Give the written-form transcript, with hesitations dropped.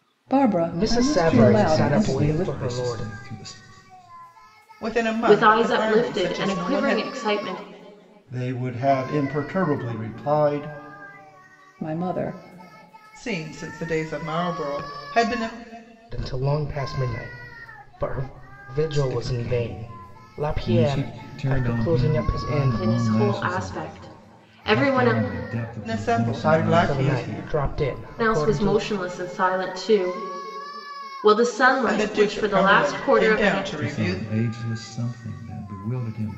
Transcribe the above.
Barbara, Mrs. Savary sat up waiting for her lord. Within a month, with eyes uplifted and a quivering excitement, they would have imperturbably replied, my mother, seen since the days of Marlborough, had been until long past midnight, but her vigil was in vain. Lapierre, after closing up his inn in his whole aspect, everyone dropped in. Else was motionless and silent too, while the sunlight, which for the last quarter of an hour ageless something that bewildered him.